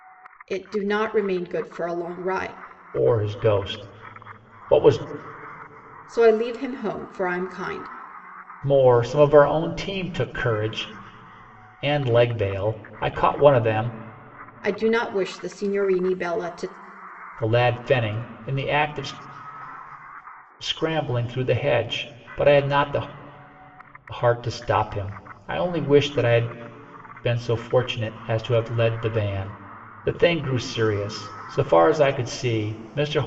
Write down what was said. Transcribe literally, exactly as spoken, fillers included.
It do not remain good for a long ride. Or his ghost. What was... So I leave him home, for I am kind. More, some of our own team took courage. And Legveil. I caught one of them. I do not wish the Signorini Bella to... The lad Fenning, in the act of scrambling through the hedge, but I had not the heart to stop him. I only wished that I had been so fortunate as to have led the van. The thing grew serious. So far as I could see, Mister